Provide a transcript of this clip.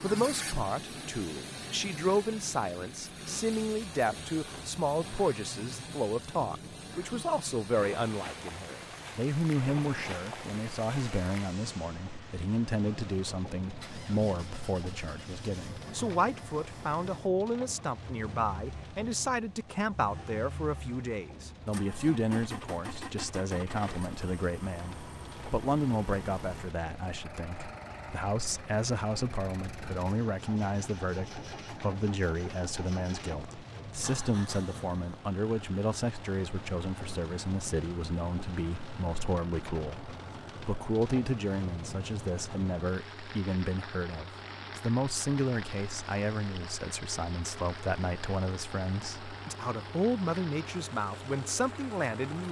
For the most part, too, she drove in silence, seemingly deaf to Small Porges' flow of talk, which was also very unlike in her. They who knew him were sure, when they saw his bearing on this morning, that he intended to do something more before the charge was given. So Whitefoot found a hole in a stump nearby and decided to camp out there for a few days. There'll be a few dinners, of course, just as a compliment to the great man. But London will break up after that, I should think. The House, as a House of Parliament, could only recognize the verdict of the jury as to the man's guilt. The system, said the foreman, under which Middlesex juries were chosen for service in the city was known to be most horribly cruel. But cruelty to jurymen such as this had never even been heard of. "It's the most singular case I ever knew," said Sir Simon Slope that night to one of his friends. Out of Old Mother Nature's mouth when something landed in the